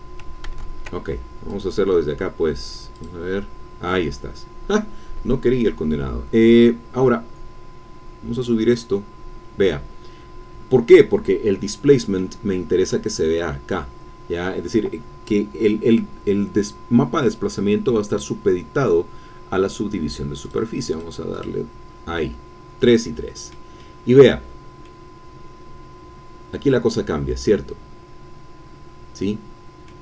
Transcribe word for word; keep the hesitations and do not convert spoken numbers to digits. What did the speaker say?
Ok, vamos a hacerlo desde acá, pues. Vamos a ver. Ahí estás. ¡Ah! No quería el condenado. Eh, ahora, vamos a subir esto. Vea. ¿Por qué? Porque el displacement me interesa que se vea acá. ¿Ya? Es decir, que el, el, el des, mapa de desplazamiento va a estar supeditado a la subdivisión de superficie. Vamos a darle ahí. tres y tres. Y vea. Aquí la cosa cambia, ¿cierto? ¿Sí?